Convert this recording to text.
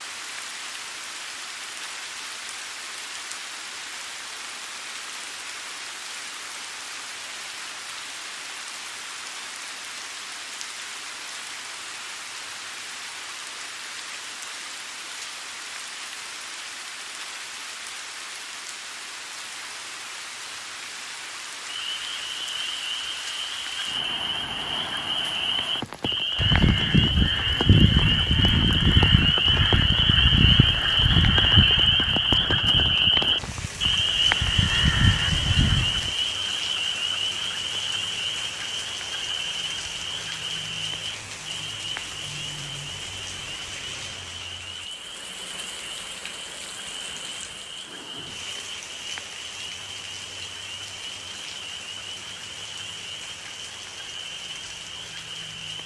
(no speech)